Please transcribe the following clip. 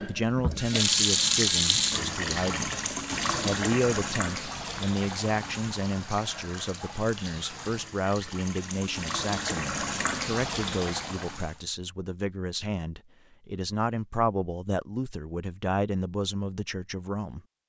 The general tendency of schism is to widen. Had Leo X., when the exactions and impostures of the pardoners first roused the indignation of Saxony, corrected those evil practices with a vigorous hand, it is not improbable that Luther would have died in the bosom of the Church of Rome.